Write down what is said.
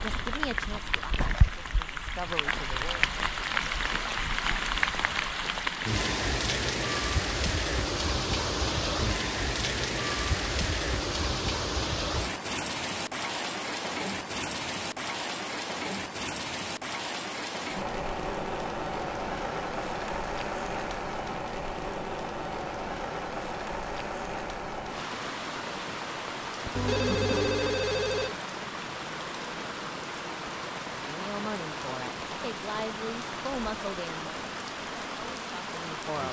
Just give me a chance to add this discovery to the world. Real money for it. Big lively, full muscled animal. Always talking for a